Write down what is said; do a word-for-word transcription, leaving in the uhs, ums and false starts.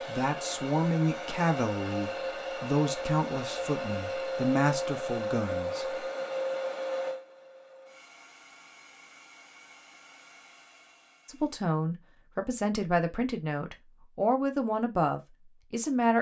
that swarming cavalry, those countless footmen, the masterful guns. Tone represented by the printed note, or with the one above, is a matter